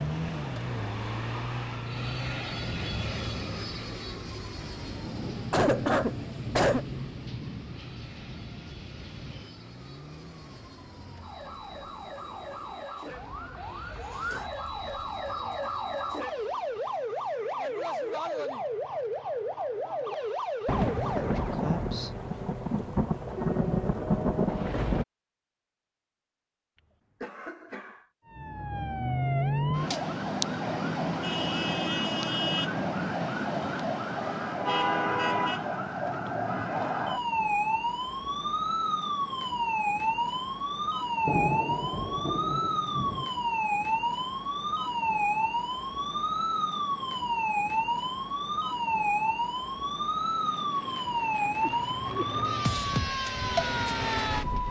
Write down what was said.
Claps.